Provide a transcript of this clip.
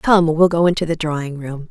Come, we'll go into the drawing room.